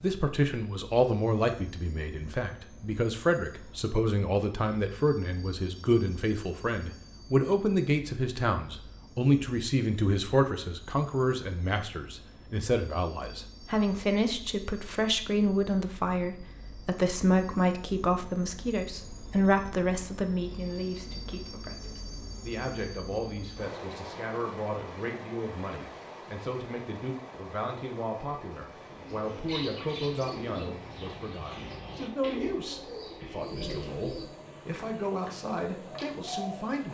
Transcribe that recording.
This partition was all the more likely to be made, in fact, because Frederick, supposing all the time that Ferdinand was his good and faithful friend, would open the gates of his towns, only to receive into his fortresses conquerors and masters, instead of allies. Having finished, she put fresh green wood on the fire, that the smoke might keep off the mosquitoes, and wrapped the rest of the meat in leaves to keep for breakfast. The object of all these fetes was to scatter abroad a great deal of money, and so to make the Duke of Valentinois popular, while poor Jacopo Damiano was forgotten. It's of no use, thought Mr. Mole. If I go outside, they will soon find me.